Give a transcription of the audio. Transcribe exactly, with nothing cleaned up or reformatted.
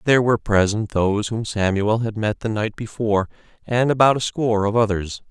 There were present those whom Samuel had met the night before, and about a score of others.